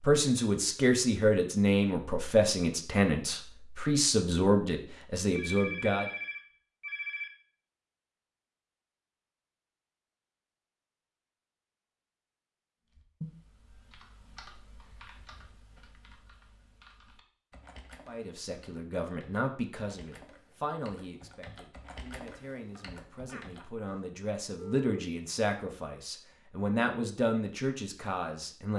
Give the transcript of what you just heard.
Persons who had scarcely heard its name were professing its tenets. Priests absorbed it as they absorbed God. Of secular government, not because of it. Finally, he expected, humanitarianism would presently put on the dress of liturgy and sacrifice, and when that was done, the church's cause, and